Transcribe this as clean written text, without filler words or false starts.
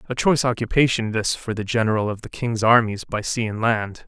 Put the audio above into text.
a choice occupation this for the general of the king's armies by sea and land.